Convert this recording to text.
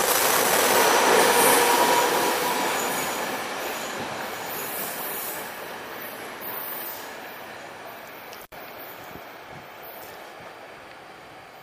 (no speech)